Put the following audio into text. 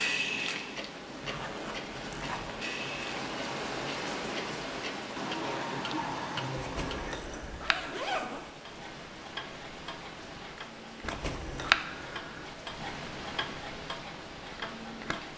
(no speech)